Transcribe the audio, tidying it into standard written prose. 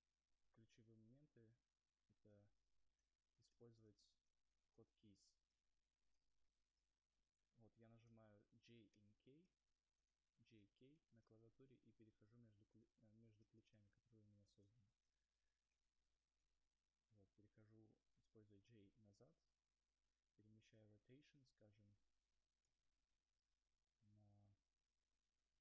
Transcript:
ключевые моменты — это использовать hotkeys. Вот я нажимаю JK на клавиатуре и перехожу между ключами, которые у меня созданы. Вот, перехожу, используя J назад, перемещаю rotation, скажем, на